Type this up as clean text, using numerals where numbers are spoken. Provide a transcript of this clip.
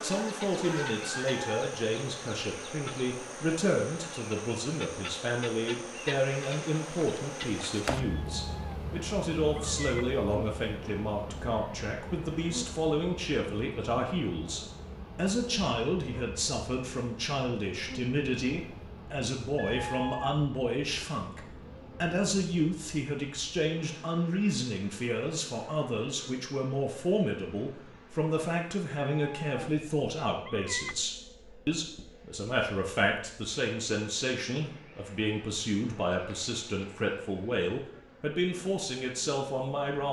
Some 40 minutes later, James Cushat-Pinkley returned to the bosom of his family bearing an important piece of news. It trotted off slowly along a faintly marked cart track, with the beast following cheerfully at our heels. As a child, he had suffered from childish timidity, as a boy from unboyish funk, and as a youth he had exchanged unreasoning fears for others which were more formidable from the fact of having a carefully thought-out basis. As a matter of fact, the same sensation of being pursued by a persistent, fretful whale had been forcing itself on my